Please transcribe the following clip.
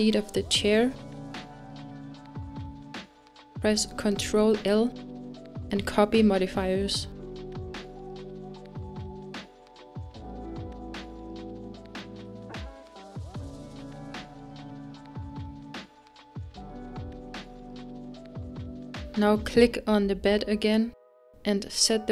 seat of the chair. Press Ctrl L and copy modifiers. Now click on the bed again and set the